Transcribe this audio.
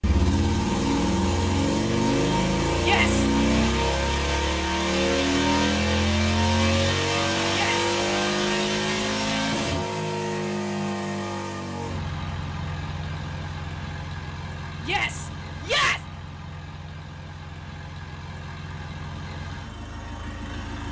Yes! Yes!